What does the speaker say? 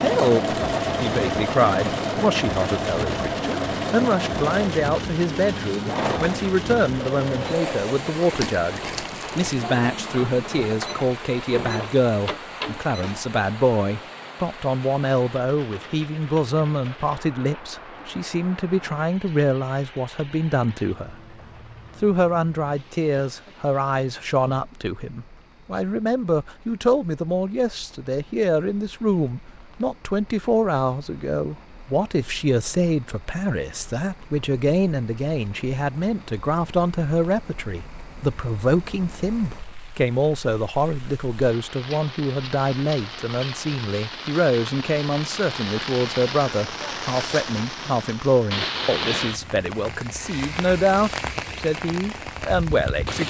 "Help!" he vaguely cried. Was she not a fellow creature? And rushed blindly out to his bedroom, whence he returned a moment later with the water jug. Mrs. Batch, through her tears, called Katy a bad girl, and Clarence a bad boy. Propped on one elbow, with heaving bosom and parted lips, she seemed to be trying to realise what had been done to her. Through her undried tears, her eyes shone up to him. "I remember you told me them all yesterday, here in this room, not 24 hours ago." What if she essayed for Paris that which again and again she had meant to graft onto her repertory, the provoking thimble? Came also the horrid little ghost of one who had died late and unseemly. He rose and came uncertainly towards her brother, half threatening, half imploring. "All this is very well conceived, no doubt," said he, "and well executed.